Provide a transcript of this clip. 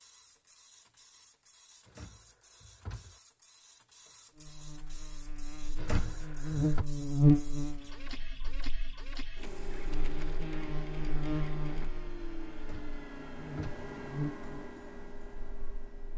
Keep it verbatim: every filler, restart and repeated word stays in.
(no speech)